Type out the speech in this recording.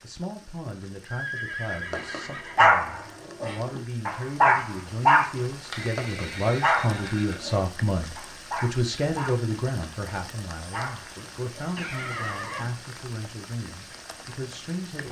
The small pond in the track of the cloud was sucked down, the water being carried over the adjoining fields together with a large quantity of soft mud, which was scattered over the ground for half a mile long, were found upon the ground after torrential rain, because streams had